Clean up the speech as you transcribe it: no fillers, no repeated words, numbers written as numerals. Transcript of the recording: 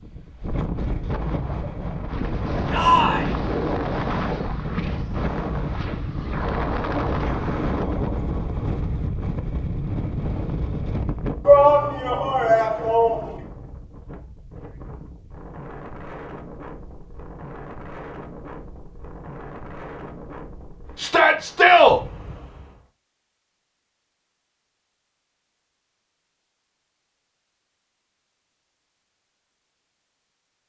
Stand still!